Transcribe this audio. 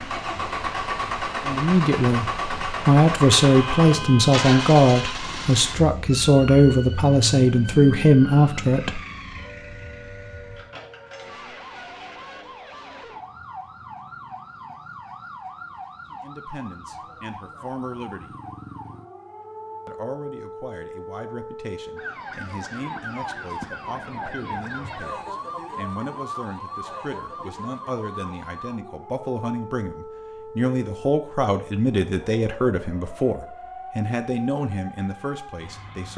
And immediately my adversary placed himself on guard, and struck his sword over the palisade and threw him after it. Independence and her former liberty had already acquired a wide reputation, and his name and exploits had often appeared in the newspapers, and when it was learned that this critter was none other than the identical buffalo hunting Brigham, nearly the whole crowd admitted that they had heard of him before, and had they known him in the first place, they